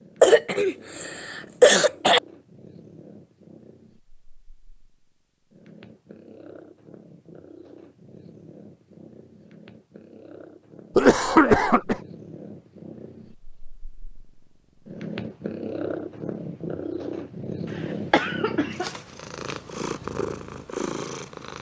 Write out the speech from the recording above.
(no speech)